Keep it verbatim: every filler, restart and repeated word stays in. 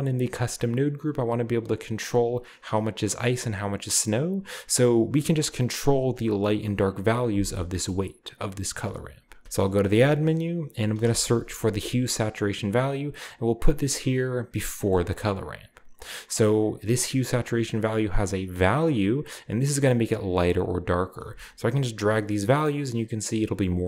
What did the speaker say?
In the custom node group, I want to be able to control how much is ice and how much is snow. So we can just control the light and dark values of this weight, of this color ramp. So I'll go to the add menu and I'm going to search for the hue saturation value, and we'll put this here before the color ramp. So this hue saturation value has a value, and this is going to make it lighter or darker. So I can just drag these values and you can see it'll be more